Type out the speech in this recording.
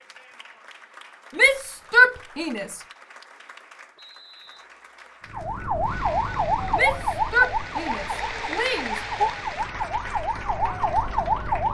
Mr. Penis. Mr. Penis, please.